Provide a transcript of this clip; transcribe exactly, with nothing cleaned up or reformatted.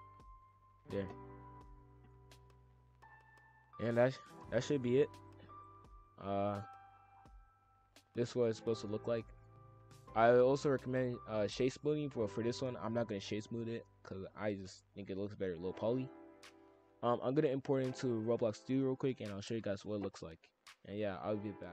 Yeah. And that that should be it. Uh, this is what it's supposed to look like. I also recommend uh, shade smoothing for for this one. I'm not gonna shade smooth it because I just think it looks better low poly. Um, I'm gonna import it into Roblox Studio real quick, and I'll show you guys what it looks like. And yeah, I'll be back.